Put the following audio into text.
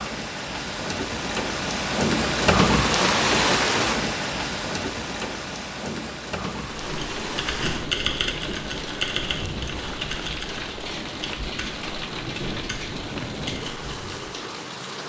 (no speech)